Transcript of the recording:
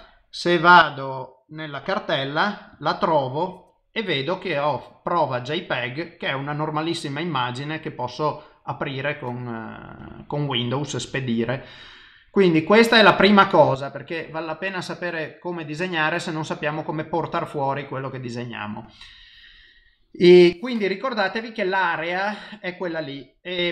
Se vado nella cartella la trovo e vedo che ho prova JPEG, che è una normalissima immagine che posso aprire con Windows e spedire. Quindi questa è la prima cosa, perché vale la pena sapere come disegnare se non sappiamo come portare fuori quello che disegniamo. E quindi ricordatevi che l'area è quella lì.